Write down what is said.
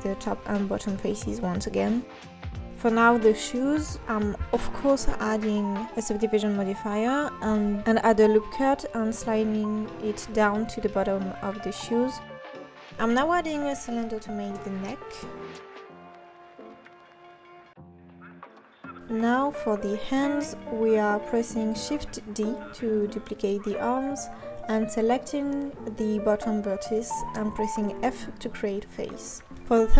the top and bottom faces once again. For now, the shoes, I'm of course adding a subdivision modifier and add a loop cut and sliding it down to the bottom of the shoes. I'm now adding a cylinder to make the neck. Now for the hands, we are pressing Shift D to duplicate the arms and selecting the bottom vertex and pressing F to create a face. For the